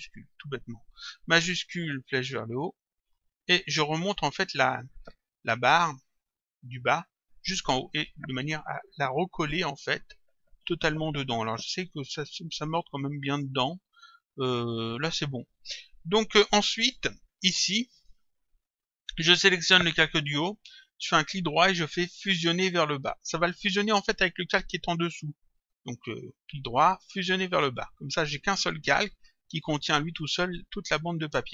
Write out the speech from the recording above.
majuscule, tout bêtement. Majuscule, flèche vers le haut, et je remonte en fait la barre du bas jusqu'en haut, et de manière à la recoller en fait totalement dedans. Alors je sais que ça morde quand même bien dedans, là c'est bon. Donc ensuite, ici, je sélectionne le calque du haut, je fais un clic droit et je fais fusionner vers le bas. Ça va le fusionner en fait avec le calque qui est en dessous. Donc clic droit, fusionner vers le bas. Comme ça j'ai qu'un seul calque qui contient lui tout seul toute la bande de papier.